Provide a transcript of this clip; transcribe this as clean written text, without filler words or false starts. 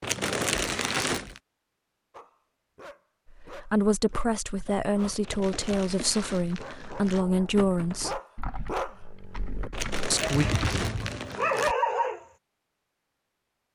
and was depressed with their earnestly told tales of suffering and long endurance. Squeak.